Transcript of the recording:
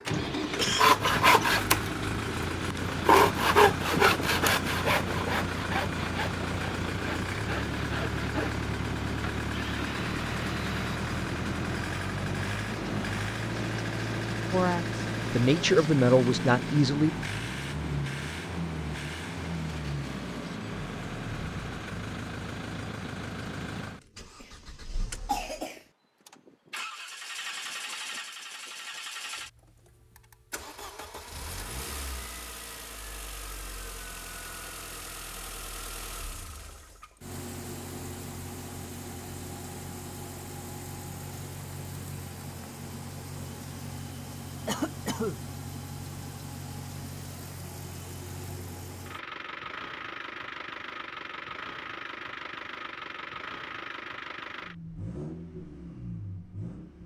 The nature of the metal was not easily